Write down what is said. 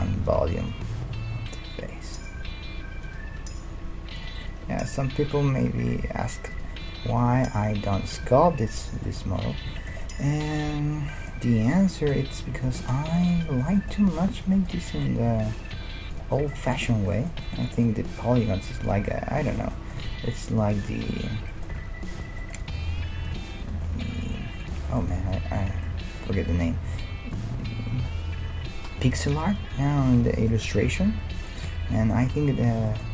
and volume of the face. Yeah, some people maybe ask why I don't sculpt this model, and the answer it's because I like to make this in the old-fashioned way. I think the polygons is like I don't know, it's like the oh man, I forget the name. Pixel art, and the illustration, and I think the